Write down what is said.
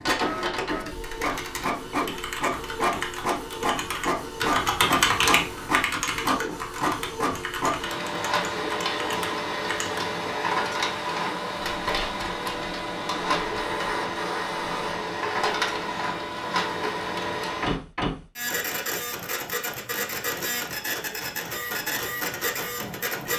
(no speech)